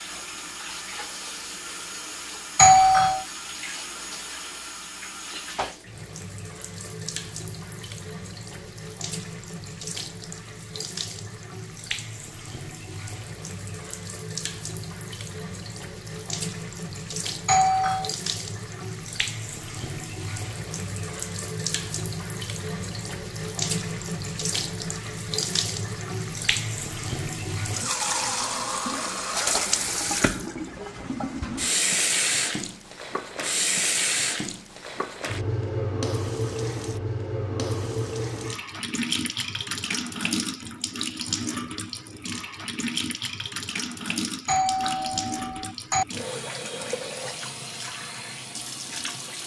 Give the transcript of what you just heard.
(no speech)